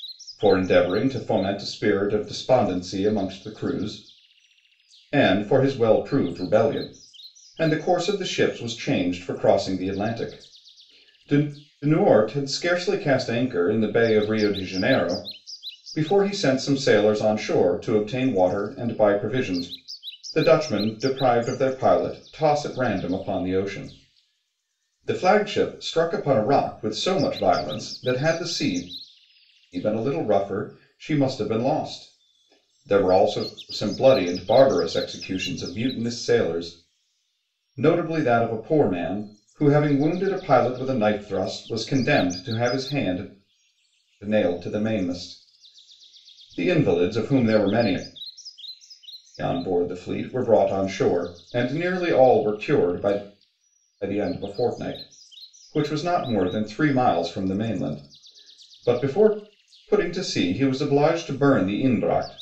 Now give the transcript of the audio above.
for endeavouring to foment a spirit of despondency amongst the crews, and for his well-proved rebellion, and the course of the ships was changed for crossing the Atlantic. De Noort had scarcely cast anchor in the Bay of Rio de Janeiro before he sent some sailors on shore to obtain water and buy provisions. The Dutchmen, deprived of their pilot, toss at random upon the ocean. The flagship struck upon a rock with so much violence that had the sea been a little rougher, she must have been lost. There were also some bloody and barbarous executions of mutinous sailors, notably that of a poor man, who, having wounded a pilot with a knife thrust, was condemned to have his hand nailed to the mainmast. The invalids, of whom there were many on board the fleet, were brought on shore, and nearly all were cured by the end of a fortnight, which was not more than 3 miles from the mainland. But before putting to sea, he was obliged to burn the Eendracht,